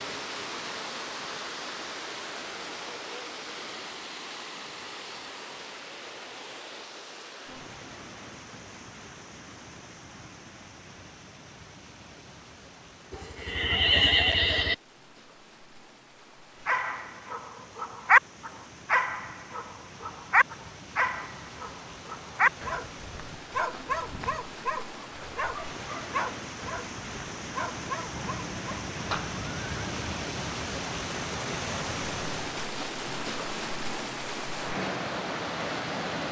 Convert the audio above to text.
(no speech)